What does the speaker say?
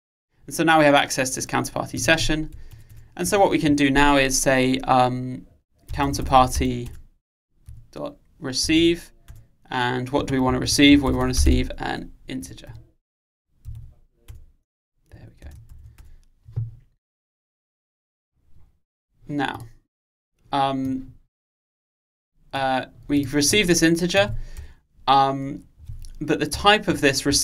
And so now we have access to this counterparty session. And so what we can do now is say counterparty.receive. And what do we want to receive? We want to receive an integer. There we go. Now, we've received this integer, but the type of this